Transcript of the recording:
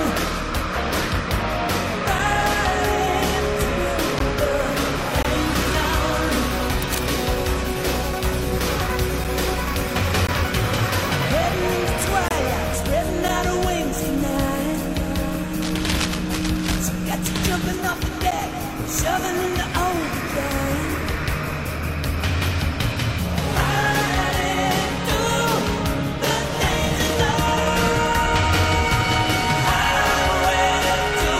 (no speech)